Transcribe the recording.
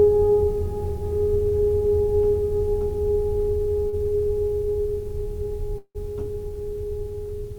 (no speech)